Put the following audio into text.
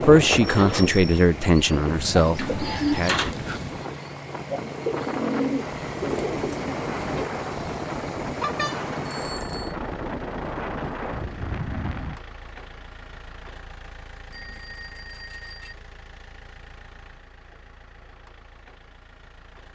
First, she concentrated her attention on herself.